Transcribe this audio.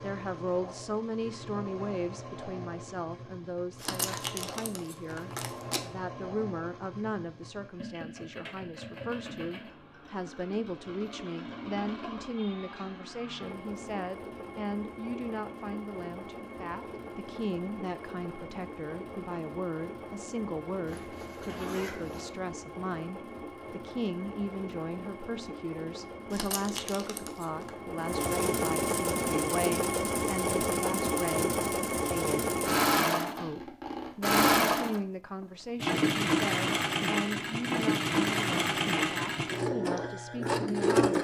There have rolled so many stormy waves between myself and those I left behind me here, that the rumor of none of the circumstances your Highness refers to has been able to reach me." Then, continuing the conversation, he said, "And you do not find the lamb too fat?" The king, that kind protector, who by a word, a single word, could relieve her distress of mind, the king even joined her persecutors. With the last stroke of the clock, the last ray of light faded away, and with the last ray faded hope. Then, continuing the conversation, he said, "And you do not find the lamb too fat?" To speak to me about it